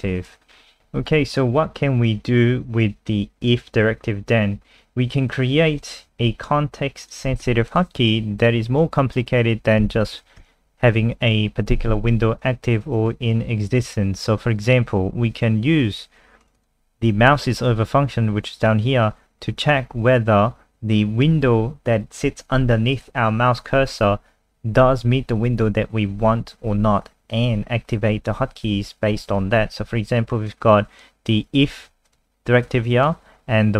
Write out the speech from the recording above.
directive. Okay, so what can we do with the if directive then? We can create a context-sensitive hotkey that is more complicated than just having a particular window active or in existence. So for example, we can use the mouse is over function, which is down here, to check whether the window that sits underneath our mouse cursor does meet the window that we want or not, and activate the hotkeys based on that. So for example, we've got the if directive here and the